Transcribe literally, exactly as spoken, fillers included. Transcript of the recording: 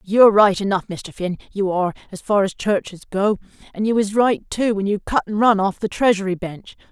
"You're right enough, Mister Finn, you are, as far as churches go, and you was right too when you cut and run off the Treasury bench.